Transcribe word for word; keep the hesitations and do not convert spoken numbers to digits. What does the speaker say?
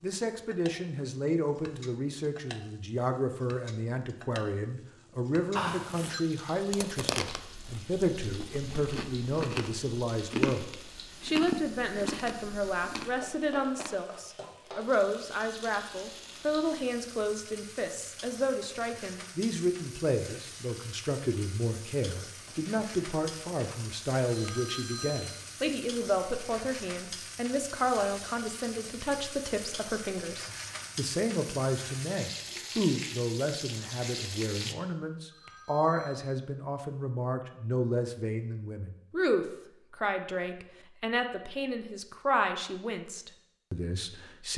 This expedition has laid open to the researchers of the geographer and the antiquarian a river and a country highly interesting and hitherto imperfectly known to the civilized world. She lifted Ventnor's head from her lap, rested it on the silks, arose, eyes wrathful, her little hands closed in fists, as though to strike him. These written plays, though constructed with more care, did not depart far from the style with which he began. Lady Isabel put forth her hands, and Miss Carlyle condescended to touch the tips of her fingers. The same applies to men, who, though less in the habit of wearing ornaments, are, as has been often remarked, no less vain than women. Ruth, cried Drake, and at the pain in his cry she winced. This